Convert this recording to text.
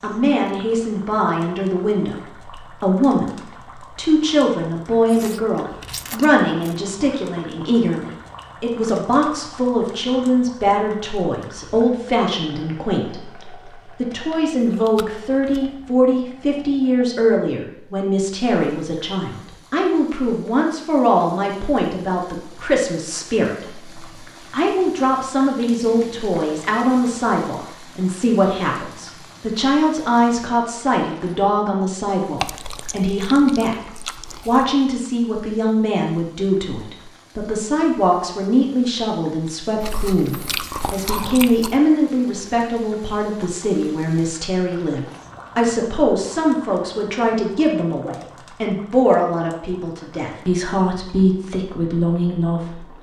A man hastened by under the window. A woman, 2 children, a boy and a girl, running and gesticulating eagerly. It was a box full of children's battered toys, old-fashioned and quaint. The toys in vogue 30, 40, 50 years earlier, when Miss Terry was a child. I will prove once for all my point about the Christmas spirit. I will drop some of these old toys out on the sidewalk and see what happens. The child's eyes caught sight of the dog on the sidewalk, and he hung back, watching to see what the young man would do to it. But the sidewalks were neatly shoveled and swept clean, as became the eminently respectable part of the city where Miss Terry lived. I suppose some folks would try to give them away, and bore a lot of people to death. His heart beat thick with longing love.